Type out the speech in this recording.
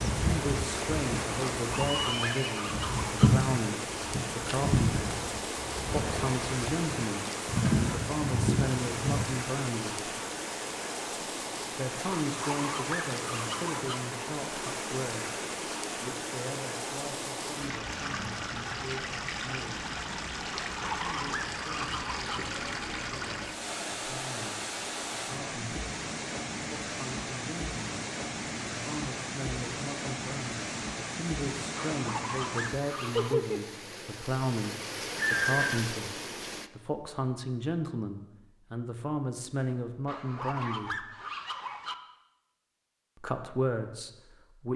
It was strange to hold the dead in the living, the clowning, the carpenter, fox hunting gentlemen, and the farmer's smelling of mutton brandy. Their tongues joined together in syllabling sharp-cut words, which they ever slice asunder sometimes with smooth. It was strange to hold the dead in the living, the ploughman, the carpenter, the fox-hunting gentleman, and the farmer's smelling of mutton brandy. Cut words,